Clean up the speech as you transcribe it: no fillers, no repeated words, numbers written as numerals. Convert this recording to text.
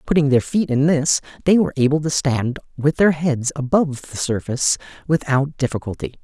Putting their feet in this, they were able to stand with their heads above the surface without difficulty.